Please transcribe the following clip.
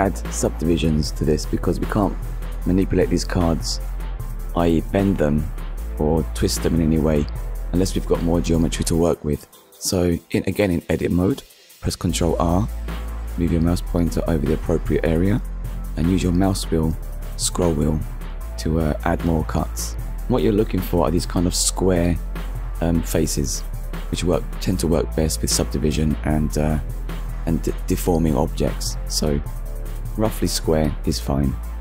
add subdivisions to this because we can't manipulate these cards, i.e. bend them or twist them in any way, unless we've got more geometry to work with. So again in edit mode, press Ctrl R, move your mouse pointer over the appropriate area and use your mouse wheel, scroll wheel to add more cuts. What you're looking for are these kind of square faces, which tend to work best with subdivision and deforming objects. So roughly square is fine.